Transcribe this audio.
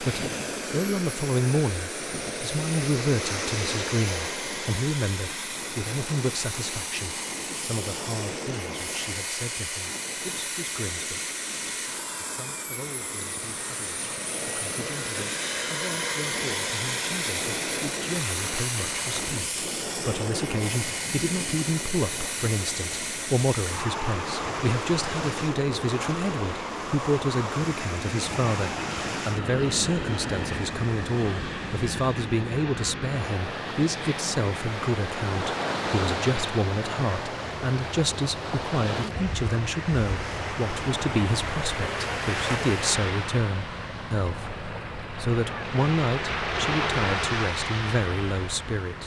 But early on the following morning, his mind reverted to Mrs. Greenaway, and he remembered, with anything but satisfaction, some of the hard things which she had said to him. This was Grimsby. The front of old Grimsby Cottage, the cottage entered it, and one therefore to whom she Jacob would generally pay much respect. But on this occasion he did not even pull up for an instant, or moderate his pace. We have just had a few days' visit from Edward, who brought us a good account of his father, and the very circumstance of his coming at all, of his father's being able to spare him, is itself a good account. He was a just woman at heart, and justice required that each of them should know what was to be his prospect if she did so return, health, so that one night she retired to rest in very low spirits.